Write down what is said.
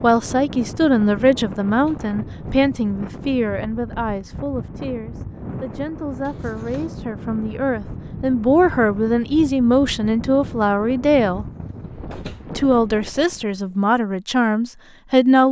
While Psyche stood on the ridge of the mountain, panting with fear and with eyes full of tears, the gentle Zephyr raised her from the earth and bore her with an easy motion into a flowery dale. Two elder sisters of moderate charms had now